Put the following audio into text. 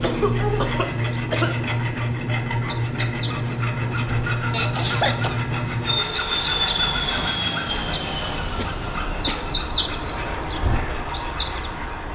(no speech)